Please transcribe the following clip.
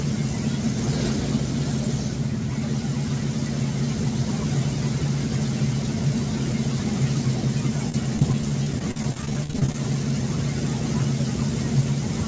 (no speech)